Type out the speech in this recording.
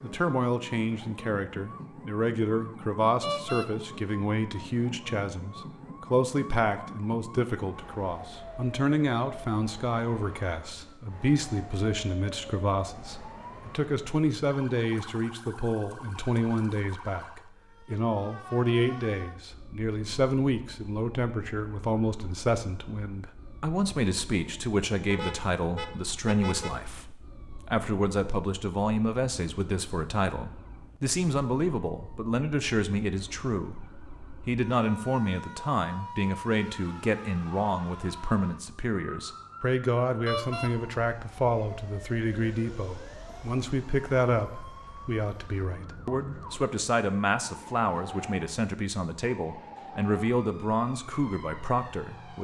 The turmoil changed in character, irregular, crevassed surface giving way to huge chasms, closely packed and most difficult to cross. On turning out, found sky overcast, a beastly position amidst crevasses. It took us 27 days to reach the pole and 21 days back. In all, 48 days, nearly 7 weeks in low temperature with almost incessant wind. I once made a speech to which I gave the title, The Strenuous Life. Afterwards, I published a volume of essays with this for a title. This seems unbelievable, but Leonard assures me it is true. He did not inform me at the time, being afraid to get in wrong with his permanent superiors. Pray God we have something of a track to follow to the 3-degree depot. Once we pick that up, we ought to be right. Swept aside a mass of flowers which made a centerpiece on the table, and revealed a bronze cougar by Proctor,